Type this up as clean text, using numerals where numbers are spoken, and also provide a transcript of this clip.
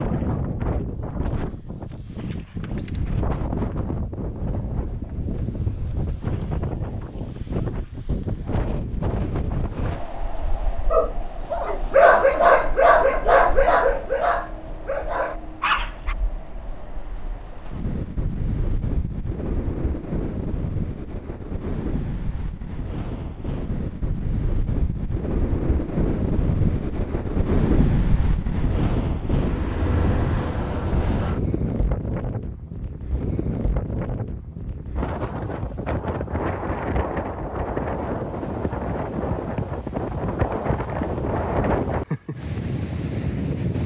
(no speech)